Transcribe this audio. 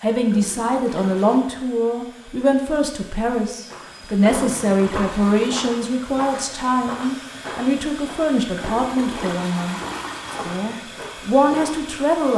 Having decided on a long tour, we went first to Paris. The necessary preparations required time, and we took a furnished apartment for 1 month. One has to travel